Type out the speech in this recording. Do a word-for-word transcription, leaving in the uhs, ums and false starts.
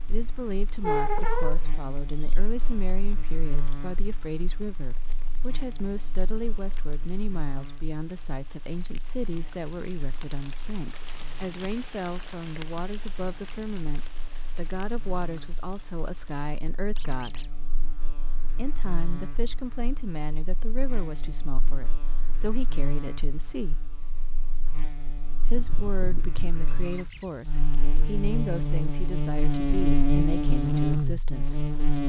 It is believed to mark the course followed in the early Sumerian period by the Euphrates River, which has moved steadily westward many miles beyond the sites of ancient cities that were erected on its banks. As rain fell from the waters above the firmament, the god of waters was also a sky and earth god. In time, the fish complained to Manu that the river was too small for it, so he carried it to the sea. His word became the creative force. He named those things he desired to be, and they came into existence.